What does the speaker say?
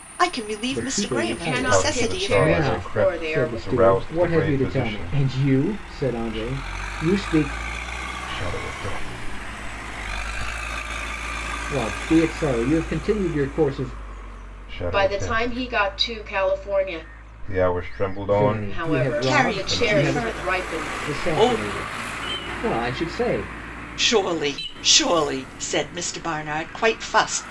I can relieve Mr. Graham of the necessity of What have you to tell me? And you, said Andre, you speak... Shadow of death. Well, be it so. You have continued your course of... By the time he got to California... The hours trembled on. However, carry a cherry ripened. Oh. Well, I should say. Surely, said Mr. Barnard, quite fussed